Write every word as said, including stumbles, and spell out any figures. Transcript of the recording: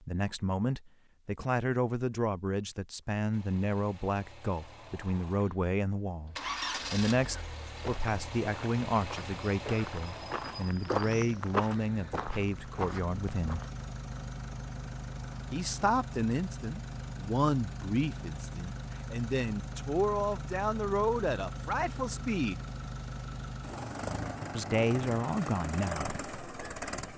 The next moment, they clattered over the drawbridge that spanned the narrow black gulf between the roadway and the wall. In the next, were past the echoing arch of the great gateway, and in the gray gloaming of the paved courtyard within. He stopped an instant, one brief instant, and then tore off down the road at a frightful speed. Those days are all gone now.